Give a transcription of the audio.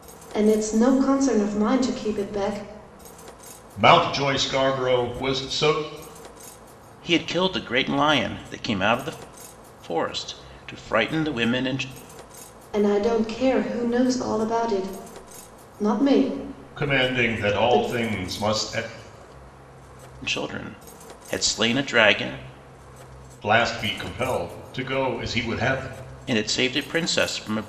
And it's no concern of mine to keep it back. Mountjoy Scarborough was so... He had killed the great lion that came out of the forest to frighten the women and... And I don't care who knows all about it. Not me. Commanding that all things must... Children had slain a dragon. Last be compelled to go as he would have. And had saved a princess from a